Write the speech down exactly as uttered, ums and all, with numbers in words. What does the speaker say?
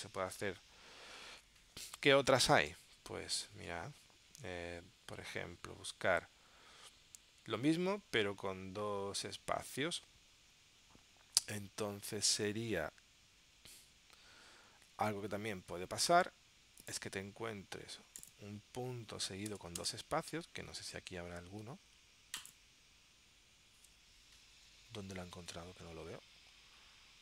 se puede hacer. ¿Qué otras hay? Pues mira, eh, por ejemplo, buscar lo mismo pero con dos espacios. Entonces sería algo que también puede pasar, es que te encuentres un punto seguido con dos espacios, que no sé si aquí habrá alguno. ¿Dónde lo he encontrado? Que no lo veo.